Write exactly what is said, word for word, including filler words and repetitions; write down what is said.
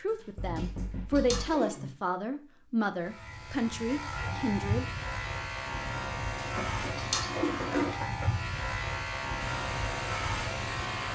truth with them, for they tell us the father, mother, country, kindred.